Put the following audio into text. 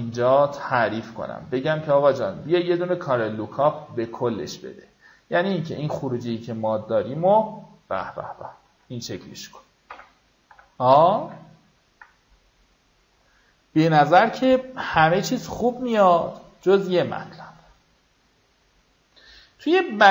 اینجا تعریف کنم، بگم که آقا جان بیا یه دونه کار لوکاپ به کلش بده. یعنی اینکه این خروجی که ما داریم و به این شکلیش کن. به نظر که همه چیز خوب میاد جز یه مطلب. توی